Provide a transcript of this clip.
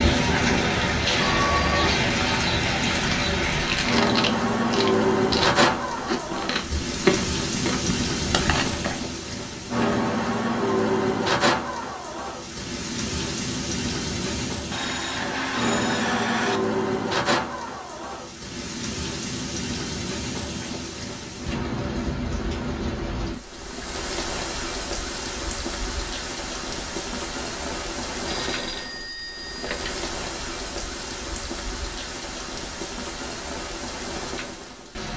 (no speech)